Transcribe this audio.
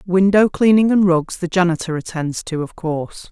Window cleaning and rugs the janitor attends to, of course.